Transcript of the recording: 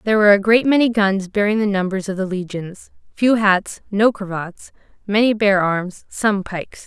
There were a great many guns bearing the numbers of the legions, few hats, no cravats, many bare arms, some pikes.